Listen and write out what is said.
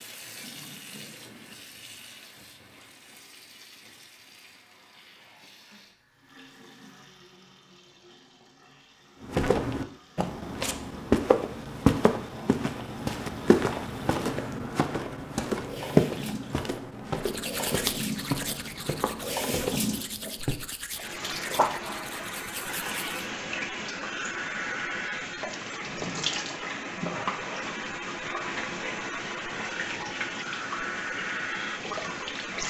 (no speech)